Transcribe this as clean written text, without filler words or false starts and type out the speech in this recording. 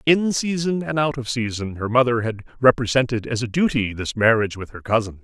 In season and out of season, her mother had represented as a duty this marriage with her cousin.